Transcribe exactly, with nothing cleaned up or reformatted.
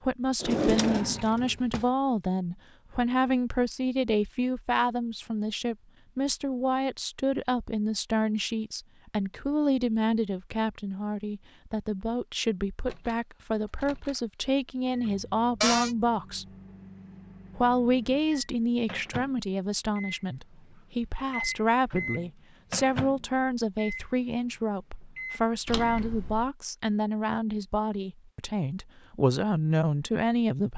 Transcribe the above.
What must have been the astonishment of all, then, when, having proceeded a few fathoms from the ship, Mr. Wyatt stood up in the stern sheets, and coolly demanded of Captain Hardy that the boat should be put back for the purpose of taking in his oblong box. While we gazed in the extremity of astonishment, he passed rapidly several turns of a three-inch rope, first around the box and then around his body. Taint was unknown to any of the